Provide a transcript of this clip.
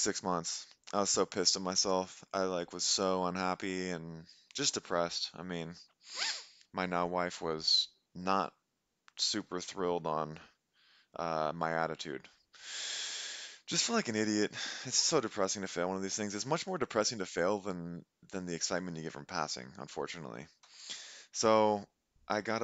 6 months. I was so pissed at myself. I was so unhappy and just depressed. I mean, my now wife was not super thrilled on my attitude. Just feel like an idiot. It's so depressing to fail one of these things. It's much more depressing to fail than the excitement you get from passing, unfortunately. So I got